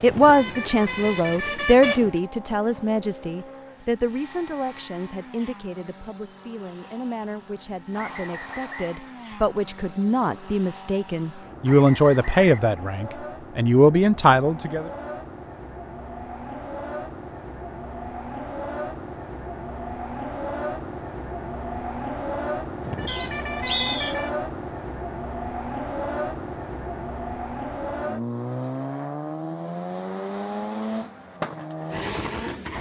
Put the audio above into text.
It was, the Chancellor wrote, their duty to tell His Majesty that the recent elections had indicated the public feeling in a manner which had not been expected, but which could not be mistaken. You will enjoy the pay of that rank, and you will be entitled together.